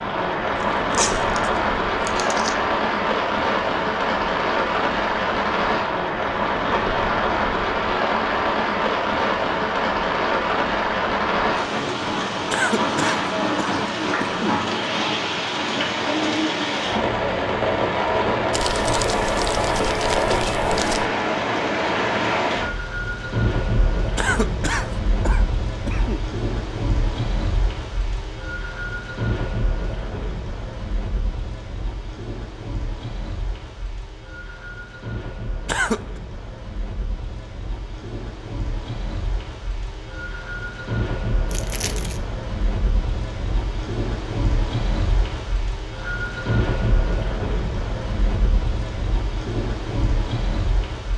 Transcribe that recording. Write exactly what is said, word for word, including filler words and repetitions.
(no speech)